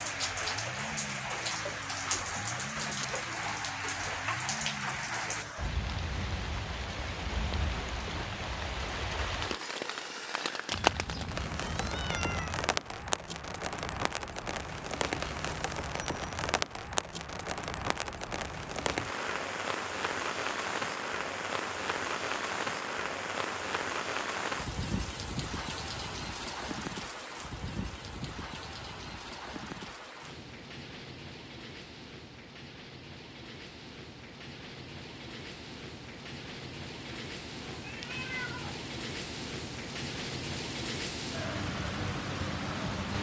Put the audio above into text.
(no speech)